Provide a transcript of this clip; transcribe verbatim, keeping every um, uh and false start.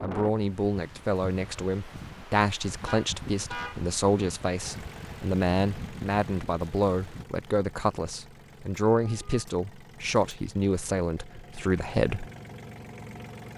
A brawny, bull-necked fellow next to him dashed his clenched fist in the soldier's face, and the man, maddened by the blow, let go the cutlass, and drawing his pistol, shot his new assailant through the head.